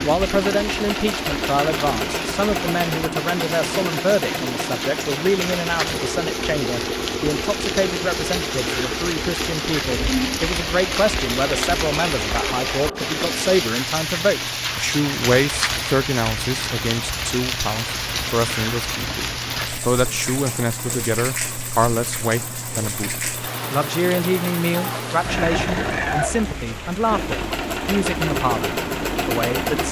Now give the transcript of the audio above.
While the presidential impeachment trial advanced, some of the men who were to render their solemn verdict on the subject were reeling in and out of the Senate chamber, the intoxicated representatives of the three Christian people. It was a great question whether several members of that High Court could be got sober in time to vote. Shoe weighs 13 ounces against 2 pounds for a single speaker, so that shoe and finesse put together are less weight than a boot. Luxuriant evening meal, gratulation and sympathy and laughter, music in the parlour, the way that